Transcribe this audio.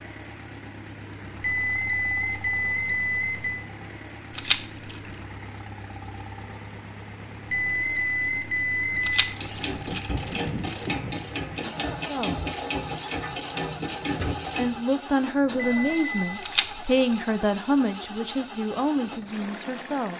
and looked on her with amazement, paying her that homage which is due only to Venus herself.